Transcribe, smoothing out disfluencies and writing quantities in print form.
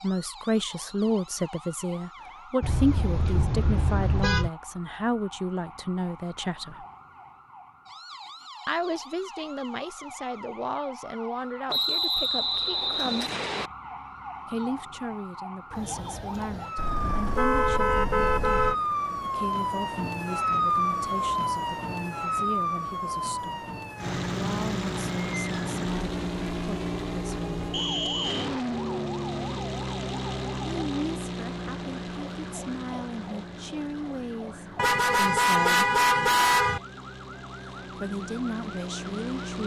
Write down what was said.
"Most gracious lord," said the vizier, "what think you of these dignified Longlegs, and how would you like to know their chatter?" "I was visiting the mice inside the walls and wandered out here to pick up cake crumbs." Caliph Chariot and the princess were married, and when the children grew up, Caliph often amused them with imitations of the Grand Vizier when he was a stop, while Mansur sat smiling and followed his family. I miss her happy, perfect smile and her cheery ways, he said. For they did not wish really true